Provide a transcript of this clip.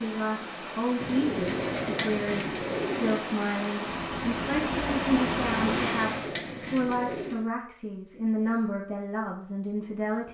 to all ages, because GLP-1s unfortunately can be found to have correlates in the number of their loves and infidelity.